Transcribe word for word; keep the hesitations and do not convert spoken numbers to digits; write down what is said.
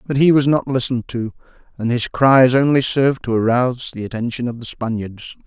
But he was not listened to, and his cries only served to arouse the attention of the Spaniards.